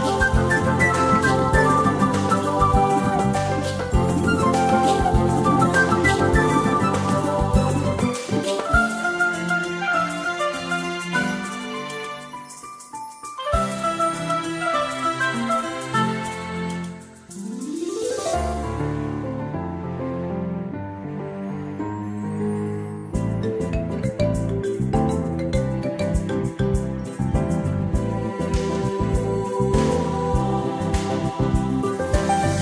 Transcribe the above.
(no speech)